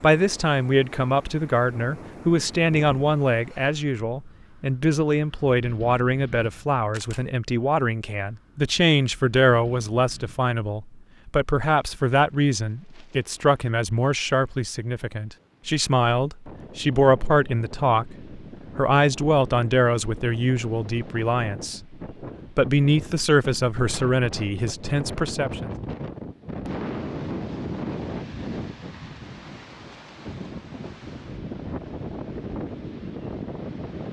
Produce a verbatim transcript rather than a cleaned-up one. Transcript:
By this time we had come up to the gardener, who was standing on one leg, as usual, and busily employed in watering a bed of flowers with an empty watering can. The change for Darrow was less definable, but perhaps for that reason it struck him as more sharply significant. She smiled. She bore a part in the talk. Her eyes dwelt on Darrow's with their usual deep reliance. But beneath the surface of her serenity, his tense perception